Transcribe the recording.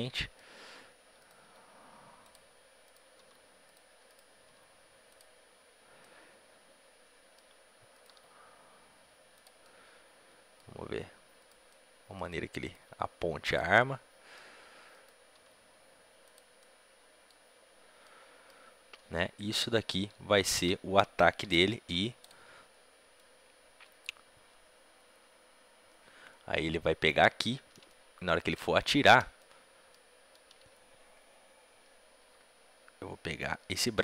Vamos ver uma maneira que ele aponte a arma. Né? Isso daqui vai ser o ataque dele e aí ele vai pegar aqui, na hora que ele for atirar, eu vou pegar esse braço.